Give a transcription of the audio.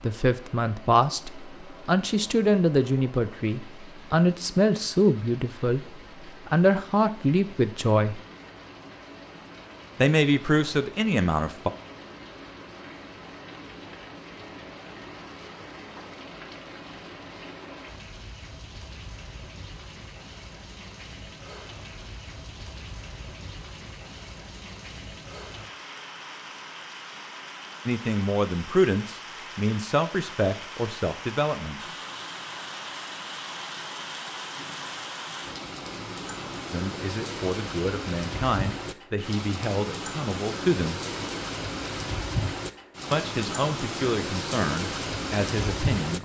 The 5th month passed, and she stood under the juniper tree, and it smelled so beautiful, and her heart leaped with joy. They may be proofs of any amount of anything more than prudence means self-respect or self-development. And is it for the good of mankind that he be held accountable to them? Much his own peculiar concern as his opinion